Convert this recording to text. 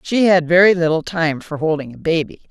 She had very little time for holding a baby.